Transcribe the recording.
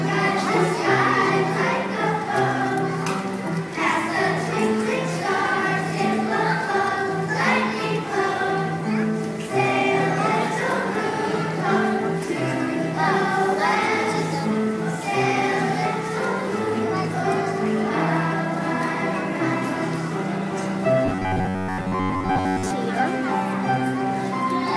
(no speech)